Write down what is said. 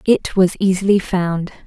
It was easily found.